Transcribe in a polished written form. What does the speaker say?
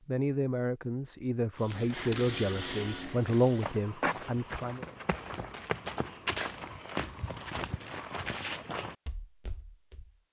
Many of the Americans, either from hatred or jealousy, went along with him and clamored.